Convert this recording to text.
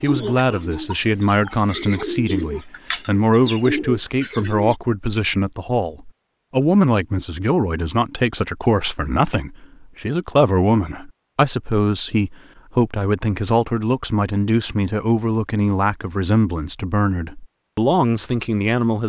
He was glad of this, as she admired Conniston exceedingly, and moreover wished to escape from her awkward position at the Hall. "A woman like Mrs. Gilroy does not take such a course for nothing. She's a clever woman." "I suppose he hoped I would think his altered looks might induce me to overlook any lack of resemblance to Bernard." "Long's thinking the animal has